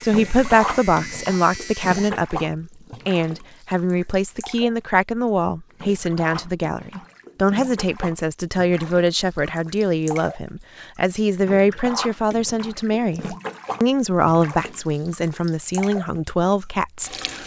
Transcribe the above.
So he put back the box and locked the cabinet up again, and, having replaced the key in the crack in the wall, hastened down to the gallery. Don't hesitate, princess, to tell your devoted shepherd how dearly you love him, as he is the very prince your father sent you to marry. The hangings were all of bats' wings, and from the ceiling hung 12 cats,